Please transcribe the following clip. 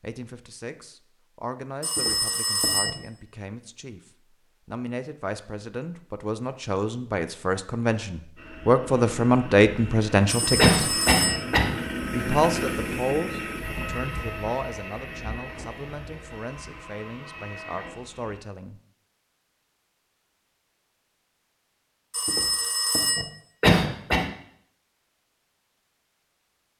1856, organized the Republican Party and became its chief. Nominated vice president, but was not chosen by its first convention. Worked for the Fremont-Dayton presidential ticket. Repulsed at the polls, he turned to the law as another channel supplementing forensic failings by his artful storytelling.